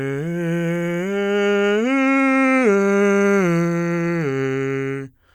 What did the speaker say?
(no speech)